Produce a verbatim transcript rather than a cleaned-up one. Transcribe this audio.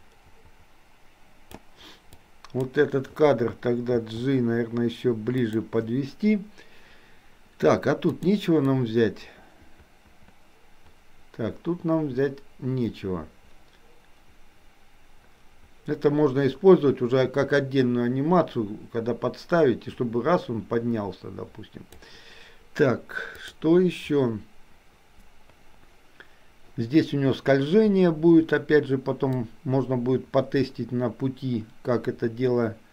Вот этот кадр тогда G, наверное, еще ближе подвести. Так, а тут нечего нам взять. Так, тут нам взять нечего. Это можно использовать уже как отдельную анимацию, когда подставите, чтобы раз он поднялся, допустим. Так, что еще? Здесь у него скольжение будет, опять же, потом можно будет потестить на пути, как это дело